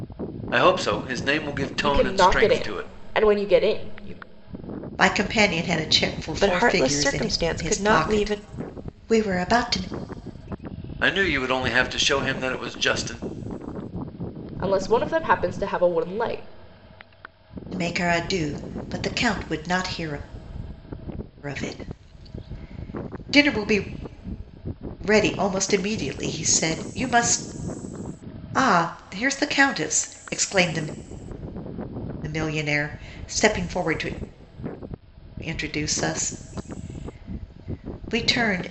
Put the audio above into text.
I hope so. His name will give tone and strength to it. And when you get in, My companion had a check for 4 figures in his pocket. But heartless circumstance could not leave it. We were about to... I knew you would only have to show him that it was Justin. Unless one of them happens to have a wooden leg. To make our adieu, but the Count would not hear of it. Dinner will be ready almost immediately, he said. You must... Ah, here's the Countess, exclaimed the millionaire, stepping forward to introduce us. We turned